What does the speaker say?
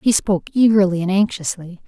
He spoke eagerly and anxiously.